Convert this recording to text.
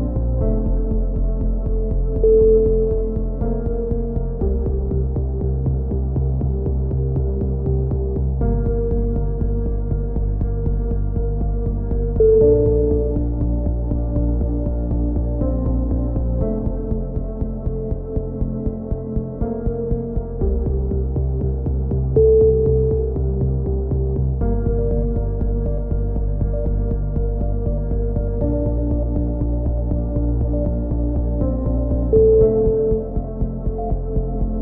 (no speech)